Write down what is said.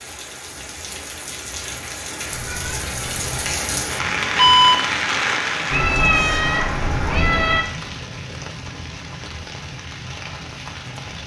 (no speech)